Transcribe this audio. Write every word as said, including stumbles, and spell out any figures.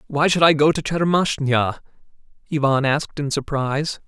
Why should I go to Chermashnya? Ivan asked in surprise.